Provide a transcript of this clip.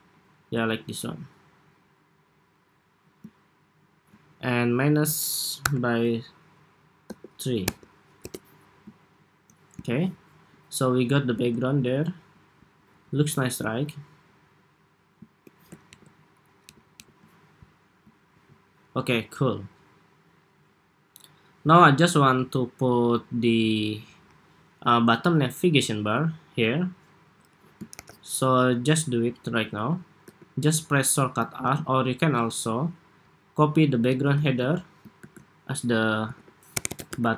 Yeah, like this one, and minus by 3. Okay, so we got the background there. Looks nice, right? Okay, cool. Now I just want to put the bottom navigation bar here. So just do it right now. Just press shortcut R, or you can also copy the background header as the bottom